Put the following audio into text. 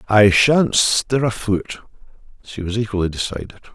I shan't stir a foot. She was equally decided.